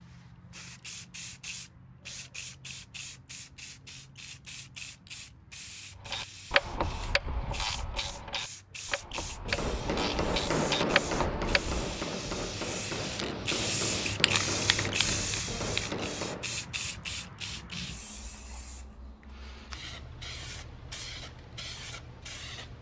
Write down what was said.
(no speech)